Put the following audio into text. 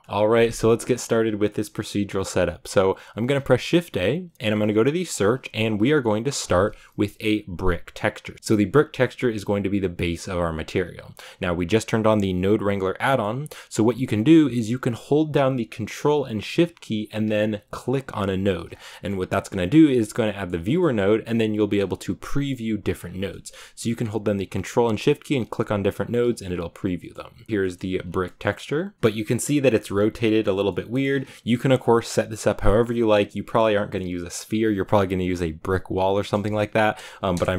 Alright, so let's get started with this procedural setup. So I'm going to press Shift-A, and I'm going to go to the search, and we are going to start with a brick texture. So the brick texture is going to be the base of our material. Now we just turned on the Node Wrangler add-on, so what you can do is you can hold down the Control and Shift key and then click on a node. And what that's going to do is it's going to add the viewer node, and then you'll be able to preview different nodes. So you can hold down the Control and Shift key and click on different nodes, and it'll preview them. Here's the brick texture, but you can see that it's rotated a little bit weird. You can of course set this up however you like. You probably aren't going to use a sphere. You're probably going to use a brick wall or something like that, but I'm